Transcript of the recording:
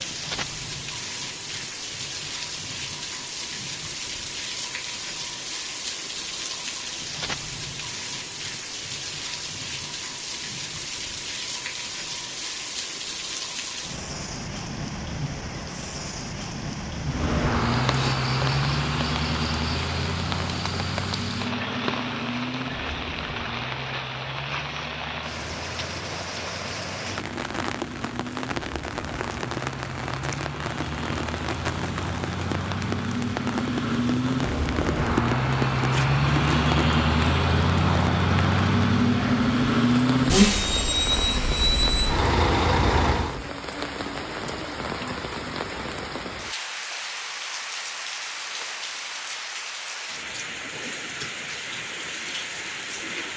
(no speech)